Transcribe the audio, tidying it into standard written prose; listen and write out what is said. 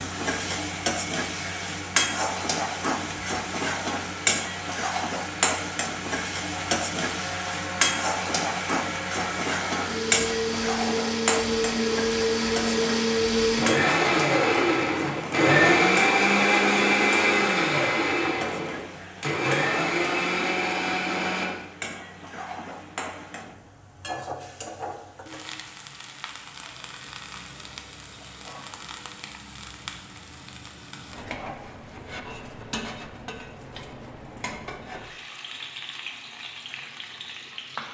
(no speech)